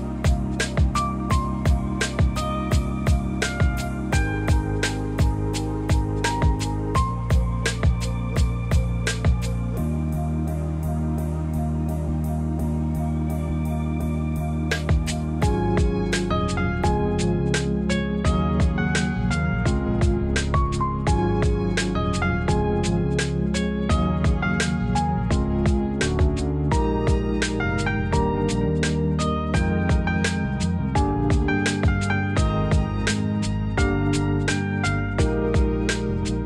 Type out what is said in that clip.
(no speech)